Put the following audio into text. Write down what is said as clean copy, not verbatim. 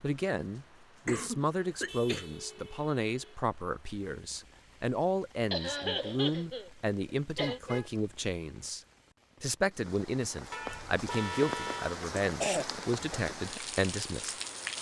But again, with smothered explosions, the Polonaise proper appears, and all ends in gloom and the impotent clanking of chains. Suspected when innocent, I became guilty out of revenge, was detected and dismissed.